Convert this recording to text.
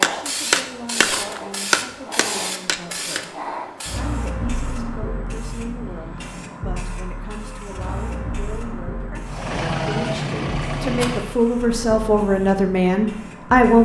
To make a fool of herself over another man, I won't